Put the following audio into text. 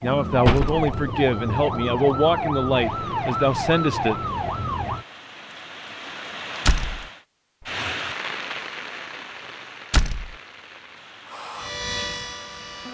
Now if thou wilt only forgive and help me, I will walk in the light as thou sendest it.